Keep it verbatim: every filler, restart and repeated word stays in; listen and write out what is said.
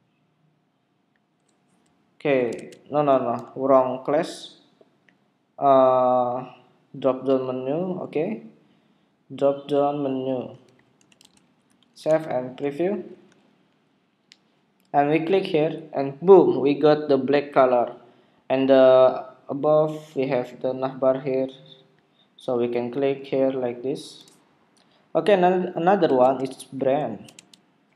Okay, no no no, wrong class. Uh, drop down menu, okay. Drop down menu. Save and preview. And we click here, and boom, we got the black color. And uh, above we have the navbar here, so we can click here like this. Okay, another one is brand.